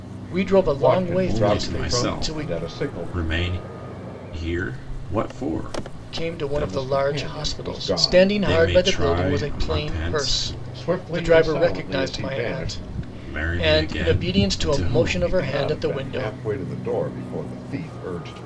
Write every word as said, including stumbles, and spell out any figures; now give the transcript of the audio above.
We drove a long way through this thing until we remain here. What for? Came to one of the large hospitals. Standing hard by the building was a plain hearse. The driver recognized my aunt, and in obedience to a motion of her hand at the window, halfway to the door before the thief urged